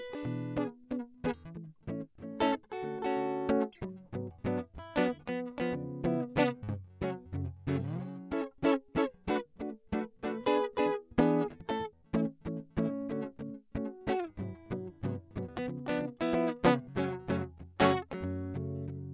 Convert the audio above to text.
(no speech)